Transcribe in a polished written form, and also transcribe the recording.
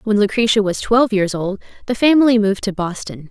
When Lucretia was 12 years old, the family moved to Boston.